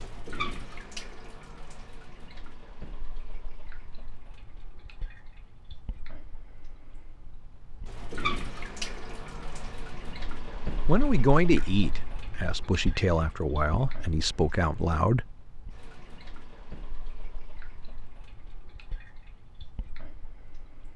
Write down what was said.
"When are we going to eat?" asked Bushytail after a while, and he spoke out loud.